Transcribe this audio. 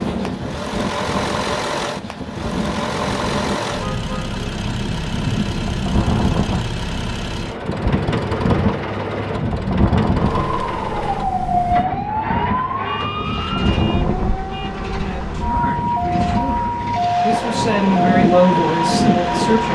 This was said in a very low voice, searching.